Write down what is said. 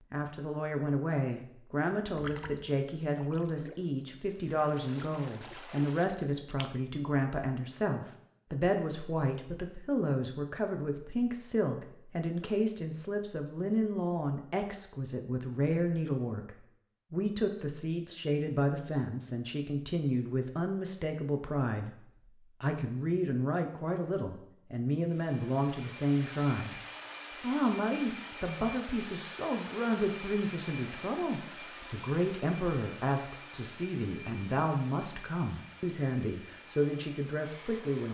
After the lawyer went away, Grandma told us that Jakey had willed us each $50 in gold, and the rest of his property to Grandpa and herself. The bed was white, but the pillows were covered with pink silk and encased in slips of linen lawn exquisite with rare needlework. We took the seats shaded by the fence, and she continued with unmistakable pride, "I can read and write quite a little, and me and the men belong to the same tribe." "Ah, Marie, the butter piece is so grand it brings us into trouble." "The great emperor asks to see thee, and thou must come." She was handy, so that she could dress quickly when